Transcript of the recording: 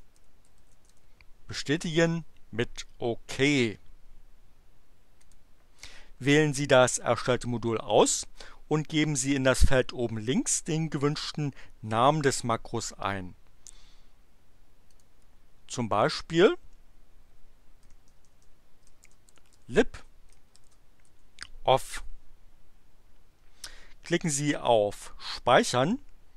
Bestätigen mit OK. Wählen Sie das erstellte Modul aus und geben Sie in das Feld oben links den gewünschten Namen des Makros ein. Zum Beispiel lib off. Klicken Sie auf Speichern